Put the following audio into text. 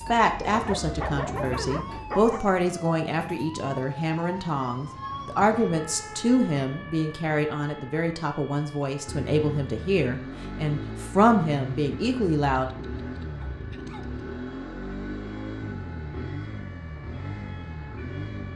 In fact, after such a controversy, both parties going after each other hammer and tongs, the arguments to him being carried on at the very top of one's voice to enable him to hear, and from him being equally loud,